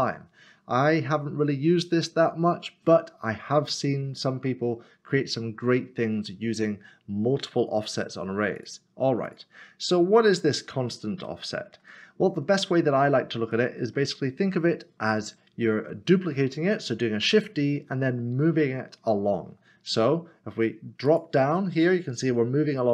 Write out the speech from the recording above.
time. I haven't really used this that much, but I have seen some people create some great things using multiple offsets on arrays. All right, so what is this constant offset? Well, the best way that I like to look at it is basically think of it as you're duplicating it, so doing a Shift-D and then moving it along. So if we drop down here, you can see we're moving along